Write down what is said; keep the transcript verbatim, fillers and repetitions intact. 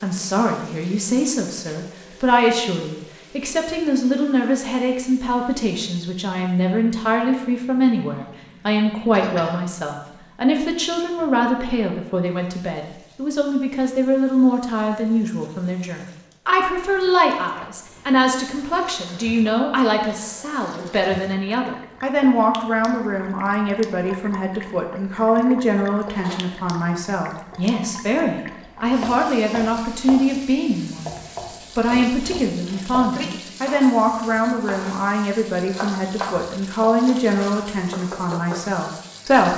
I'm sorry to hear you say so, sir, but I assure you, excepting those little nervous headaches and palpitations which I am never entirely free from anywhere, I am quite well myself, and if the children were rather pale before they went to bed, it was only because they were a little more tired than usual from their journey. I prefer light eyes, and as to complexion, do you know, I like a sallow better than any other. I then walked round the room, eyeing everybody from head to foot, and calling the general attention upon myself. Yes, very. I have hardly ever an opportunity of being one, but I am particularly fond of it. I then walked round the room, eyeing everybody from head to foot, and calling the general attention upon myself. Self